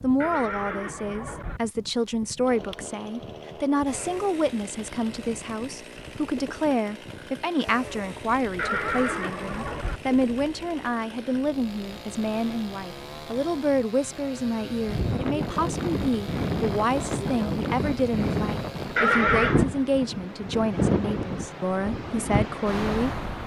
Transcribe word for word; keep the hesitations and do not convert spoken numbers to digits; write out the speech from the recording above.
The moral of all this is, as the children's storybooks say, that not a single witness has come to this house who could declare, if any after inquiry took place even, that Midwinter and I had been living here as man and wife. A little bird whispers in my ear that it may possibly be the wisest thing he ever did in his life if he breaks his engagement to join us at Naples. Laura, he said cordially,